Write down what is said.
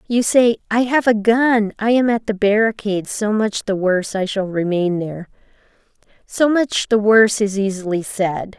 You say, I have a gun. I am at the barricade. So much the worse, I shall remain there. So much the worse is easily said.